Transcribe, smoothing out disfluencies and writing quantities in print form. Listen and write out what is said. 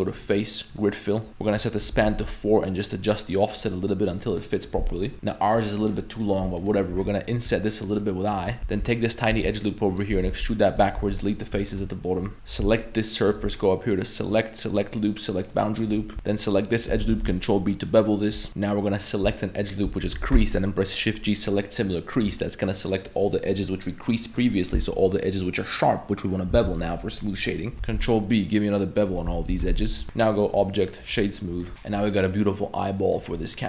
Go to face, grid fill. We're gonna set the span to 4 and just adjust the offset a little bit until it fits properly. Now ours is a little bit too long, but whatever. We're gonna inset this a little bit with eye. Then take this tiny edge loop over here and extrude that backwards, delete the faces at the bottom. Select this surface, go up here to select loop, select boundary loop. Then select this edge loop, Control B to bevel this. Now we're gonna select an edge loop which is creased and then press Shift G, select similar crease. That's gonna select all the edges which we creased previously, so all the edges which are sharp, which we wanna bevel now for smooth shading. Control B, give me another bevel on all these edges. Now go Object, Shade Smooth, and now we got a beautiful eyeball for this cat.